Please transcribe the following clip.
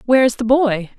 Where's the boy?